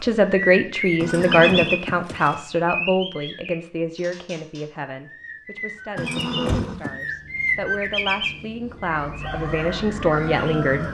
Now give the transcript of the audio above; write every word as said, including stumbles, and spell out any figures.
branches of the great trees in the garden of the Count's house stood out boldly against the azure canopy of heaven, which was studded with stars, that where the last fleeting clouds of a vanishing storm yet lingered,